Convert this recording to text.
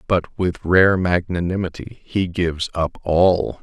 but with rare magnanimity he gives up all.